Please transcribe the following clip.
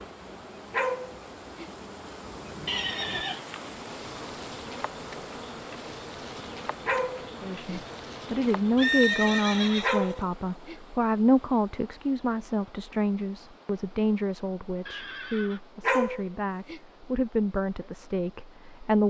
But it is no good going on in this way, Papa, for I have no call to excuse myself to strangers. She was a dangerous old witch, who, a century back, would have been burnt at the stake, and the